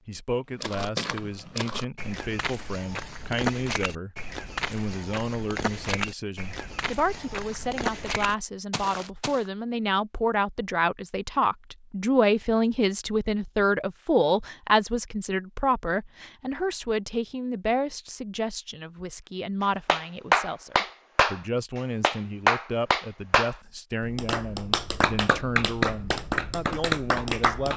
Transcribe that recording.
He spoke at last to his ancient and faithful friend, kindly as ever, and with his own alertness and decision. The barkeeper was setting out the glasses and bottle before them, and they now poured out the draught as they talked, Drouet filling his to within a third of full, as was considered proper, and Hurstwood taking the barest suggestion of whisky and modifying it with seltzer. For just one instant he looked up at the death staring down at him, then turned to run. Not the only one that has left